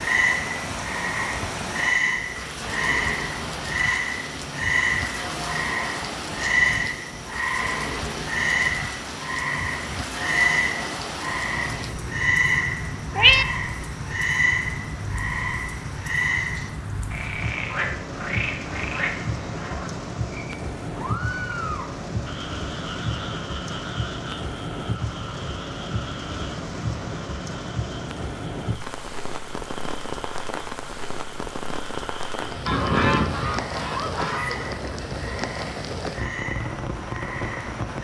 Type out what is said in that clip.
(no speech)